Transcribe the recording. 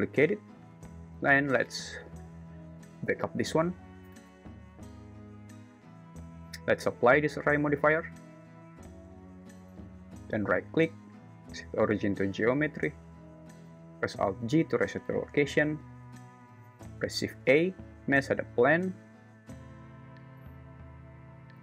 duplicate it, and let's back up this one. Let's apply this array modifier, then right click, set origin to geometry, press Alt G to reset the location, press Shift A, mesh ada plane,